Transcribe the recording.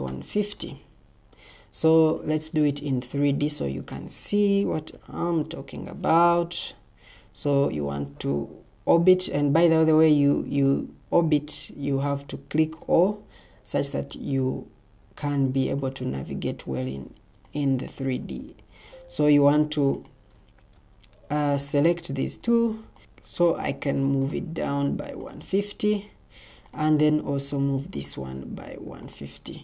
150. So let's do it in 3D so you can see what I'm talking about. So you want to orbit, and by the way you orbit, you have to click O such that you can be able to navigate well in the 3D. So you want to select these two, so I can move it down by 150 and then also move this one by 150.